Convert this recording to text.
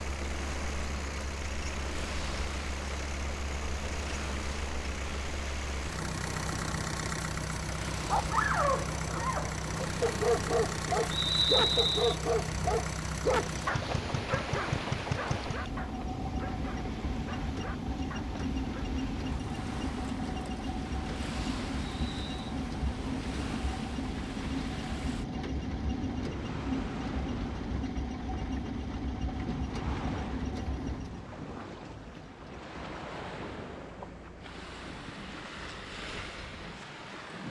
(no speech)